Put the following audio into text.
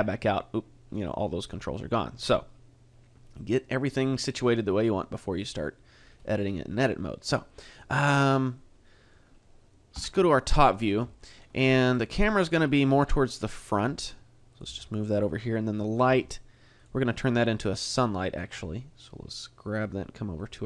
back out, you know, all those controls are gone. So get everything situated the way you want before you start editing it in edit mode. So let's go to our top view, and the camera is going to be more towards the front. So let's just move that over here, and then the light, we're going to turn that into a sunlight actually. So let's grab that and come over to